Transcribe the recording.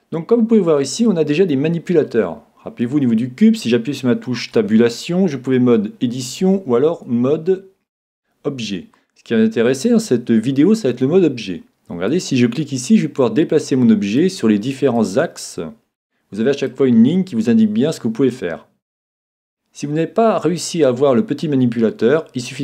Donc comme vous pouvez voir ici, on a déjà des manipulateurs. Rappelez-vous au niveau du cube, si j'appuie sur ma touche tabulation, je pouvais mode édition ou alors mode objet. Ce qui va m'intéresser dans cette vidéo, ça va être le mode objet. Donc regardez, si je clique ici, je vais pouvoir déplacer mon objet sur les différents axes. Vous avez à chaque fois une ligne qui vous indique bien ce que vous pouvez faire. Si vous n'avez pas réussi à avoir le petit manipulateur, il suffit